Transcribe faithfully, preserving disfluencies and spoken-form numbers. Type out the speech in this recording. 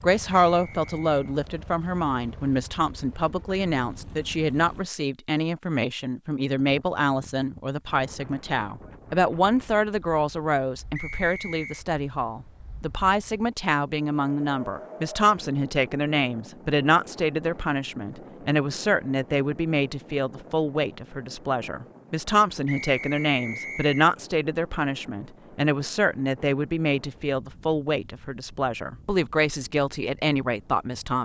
Grace Harlow felt a load lifted from her mind when Miz Thompson publicly announced that she had not received any information from either Mabel Allison or the Pi Sigma Tau. About one-third of the girls arose and prepared to leave the study hall, the Pi Sigma Tau being among the number. Miz Thompson had taken their names, but had not stated their punishment, and it was certain that they would be made to feel the full weight of her displeasure. Miz Thompson had taken their names, but had not stated their punishment, and it was certain that they would be made to feel the full weight of her displeasure. I believe Grace is guilty at any rate, thought Miz Thompson.